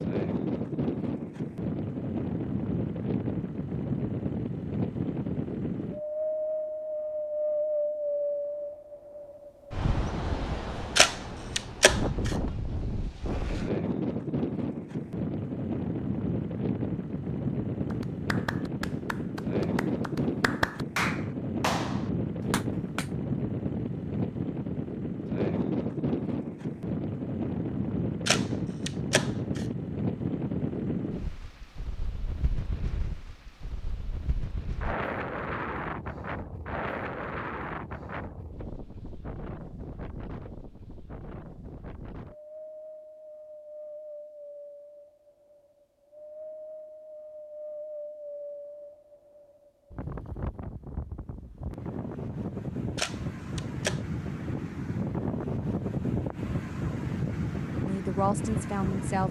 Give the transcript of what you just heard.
Ralstons found themselves